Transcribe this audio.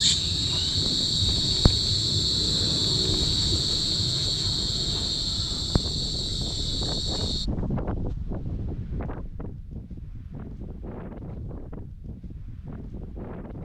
(no speech)